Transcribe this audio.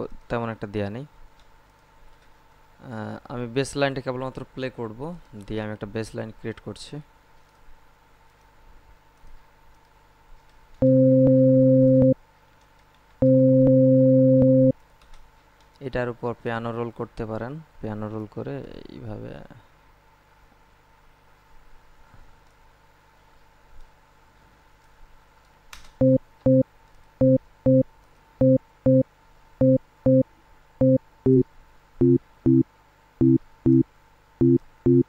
তেমন একটা দেয়া নেই। আমি বেস লাইনটা কেবলমাত্র প্লে করব, দিয়ে আমি একটা বেস লাইন ক্রিয়েট করছি। এটার উপর পিয়ানো রোল করতে পারেন, পিয়ানো রোল করে এইভাবে